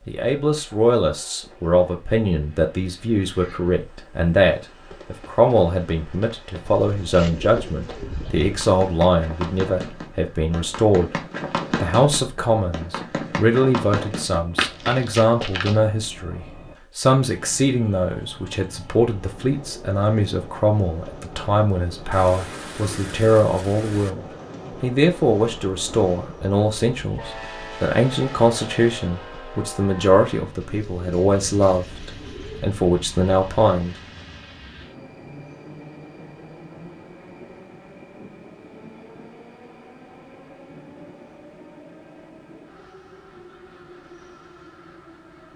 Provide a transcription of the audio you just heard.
The ableist royalists were of opinion that these views were correct, and that, if Cromwell had been permitted to follow his own judgment, the exiled line would never have been restored. The House of Commons readily voted sums unexampled in our history, sums exceeding those which had supported the fleets and armies of Cromwell at the time when his power was the terror of all the world. He therefore wished to restore, in all essentials, that ancient constitution which the majority of the people had always loved, and for which they now pined.